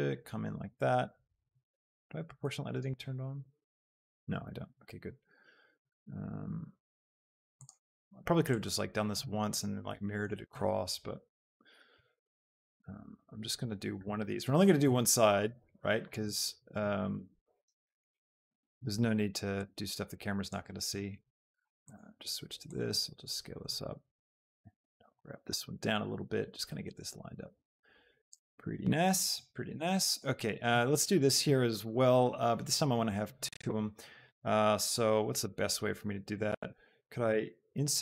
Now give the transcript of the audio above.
come in like that. Do I have proportional editing turned on? No, I don't. Okay, good. I probably could have just like done this once and like mirrored it across, but I'm just going to do one of these. We're only going to do one side, right? Because there's no need to do stuff the camera's not going to see. Just switch to this. I'll just scale this up. I'll grab this one down a little bit. Just kind of get this lined up. Pretty nice. Pretty nice. Okay, let's do this here as well. But this time I want to have two of them. So what's the best way for me to do that? Could I insert